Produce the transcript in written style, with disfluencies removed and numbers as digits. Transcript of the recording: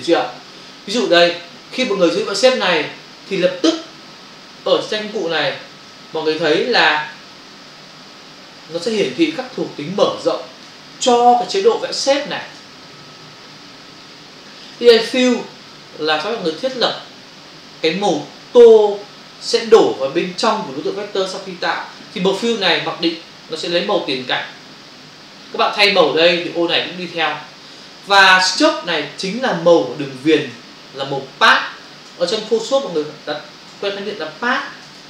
chưa? Ví dụ đây, khi một người sử dụng WhatsApp này thì lập tức ở tranh cụ này mọi người thấy là nó sẽ hiển thị các thuộc tính mở rộng cho cái chế độ vẽ xếp này. AI Fill là các người thiết lập cái màu tô sẽ đổ vào bên trong của đối tượng vector sau khi tạo. Thì màu fill này mặc định nó sẽ lấy màu tiền cảnh. Các bạn thay màu đây thì ô này cũng đi theo. Và stroke này chính là màu của đường viền, là màu path. Ở trong Photoshop mọi người đặt quen khái niệm là path.